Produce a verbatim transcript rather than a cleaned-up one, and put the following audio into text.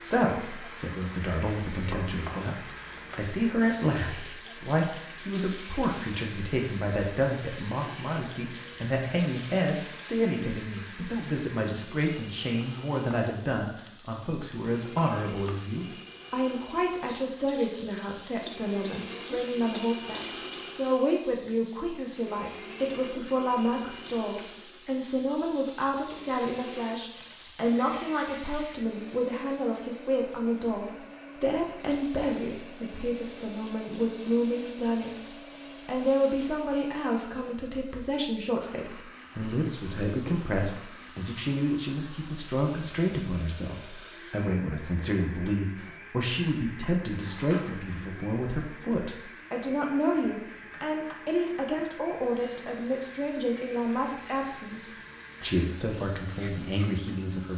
"So," said Rosa Dartle, with a contemptuous laugh, "I see her at last! Why, he was a poor creature to be taken by that delicate mock modesty and that hanging head. Say anything to me, but don't visit my disgrace and shame more than I'd have done on folks who were as honourable as you." "I am quite at your service now," said Sir Norman, springing on horseback, "so away with you quick as you like." It was before La Masque's door, and Sir Norman was out of the saddle in a flash, and knocking like a postman with the handle of his whip on the door. "Dead and buried," repeated Sir Norman with gloomy sternness, "and there will be somebody else coming to take possession shortly." Her lips were tightly compressed, as if she knew that she must keep a strong constraint upon herself. I write what I sincerely believe, or she would be tempted to strike the beautiful form with her foot. "I do not know you, and it is against all orders to admit strangers in La Masque's absence." She had so far controlled the angry heavings of her